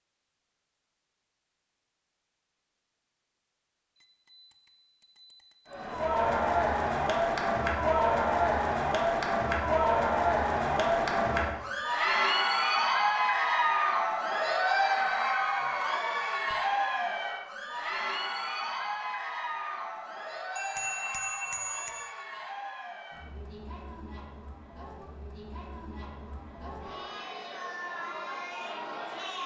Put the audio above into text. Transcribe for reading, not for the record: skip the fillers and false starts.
(no speech)